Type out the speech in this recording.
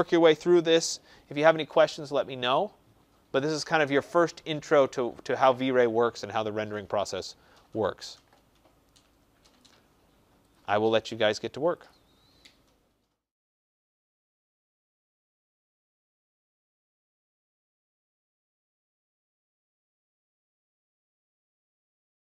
work your way through this. If you have any questions, let me know. But this is kind of your first intro to how V-Ray works and how the rendering process works. I will let you guys get to work.